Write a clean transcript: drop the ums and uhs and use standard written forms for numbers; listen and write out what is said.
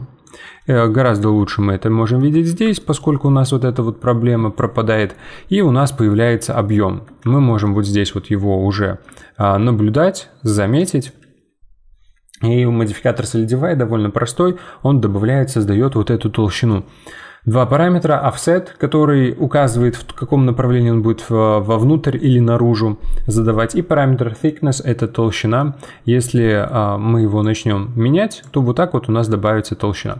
Гораздо лучше мы это можем видеть здесь, поскольку у нас вот эта вот проблема пропадает, и у нас появляется объем. Мы можем вот здесь вот его уже наблюдать, заметить. И модификатор Solidify довольно простой, он добавляет, создает вот эту толщину. Два параметра: offset, который указывает, в каком направлении он будет вовнутрь или наружу задавать, и параметр thickness, это толщина. Если мы его начнем менять, то вот так вот у нас добавится толщина.